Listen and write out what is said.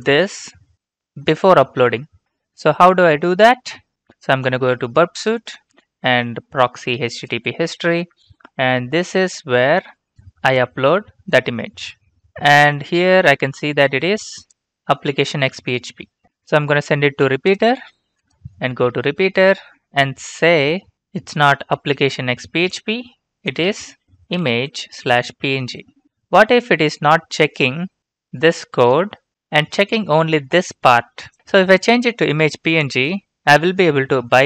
this before uploading. So how do I do that? So I'm going to go to Burp Suite and proxy HTTP history, and this is where I upload that image. And here I can see that it is application XPHP. So I'm going to send it to repeater and go to repeater and say it's not application XPHP, it is image/png. What if it is not checking this code and checking only this part? So if I change it to image PNG, I will be able to bypass